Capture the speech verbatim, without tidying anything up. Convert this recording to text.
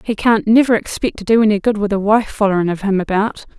He can't never expect to do any good with a wife following of him about.